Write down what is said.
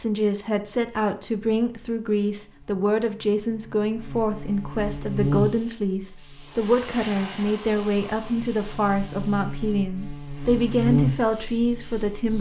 messengers had set out to bring through Greece the word of Jason's going forth in quest of the Golden Fleece. The woodcutters made their way up into the forests of Mount Pelion. They began to fell trees for the timber